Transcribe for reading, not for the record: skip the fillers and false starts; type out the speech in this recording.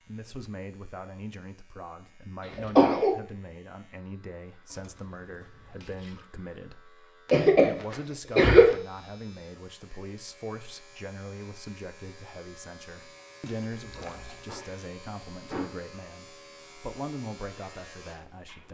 and this was made without any journey to Prague and might no doubt have been made on any day since the murder had been committed. It was a discovery for not having made which the police force generally was subjected to heavy censure. Dinners, of course, just as a compliment to the great man. But London will break up after that, I should think.